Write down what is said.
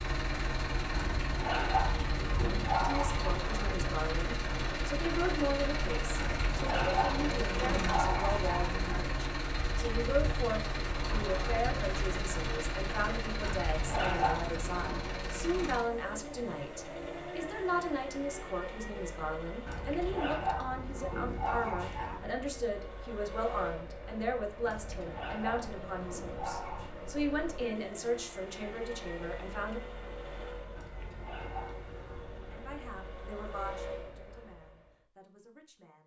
Yes, Purpose was inspiring. So they wrote more than a phrase. So every repair has a raw wall to manage. So you go for the repair purchasing series and found the people dead, standing on the other side. Soon Balin asked a knight, "Is there not a knight in this court whose name is Garlin?" And then he looked on his armor and understood he was well armed, and therewith blessed him and mounted upon his horse. So he went in and searched from chamber to chamber and found the and by hap there were lodged there a gentle man that was a rich man